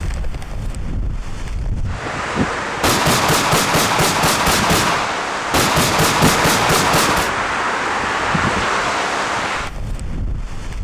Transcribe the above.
(no speech)